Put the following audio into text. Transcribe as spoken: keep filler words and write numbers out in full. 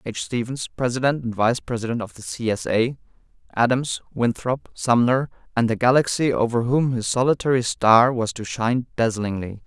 H. Stevens, President and Vice President of the C S A, Adams, Winthrop, Sumner, and the galaxy over whom his solitary star was to shine dazzlingly.